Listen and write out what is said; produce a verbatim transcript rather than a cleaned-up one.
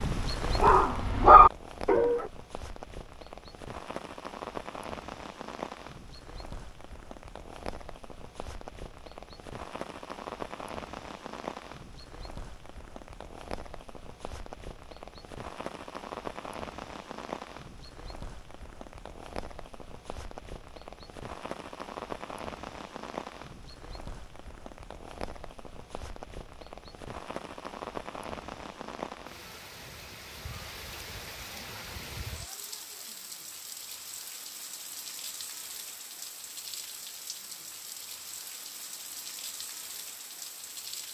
(no speech)